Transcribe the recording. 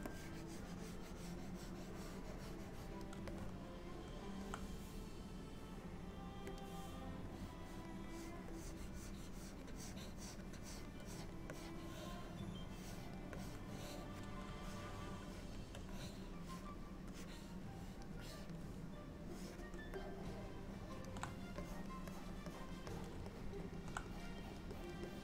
(no speech)